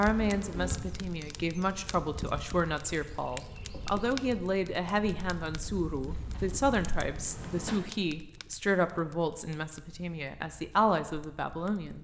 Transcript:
Aramaeans of Mesopotamia gave much trouble to Ashur-natsir-pal. Although he had laid a heavy hand on Suru, the southern tribes, the Suhi, stirred up revolts in Mesopotamia as the allies of the Babylonians.